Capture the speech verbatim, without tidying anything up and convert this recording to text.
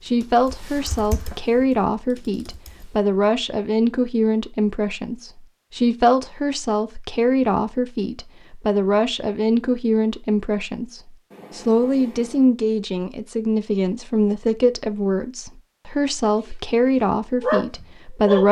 She felt herself carried off her feet by the rush of incoherent impressions. She felt herself carried off her feet by the rush of incoherent impressions, slowly disengaging its significance from the thicket of words. Herself carried off her feet by the rush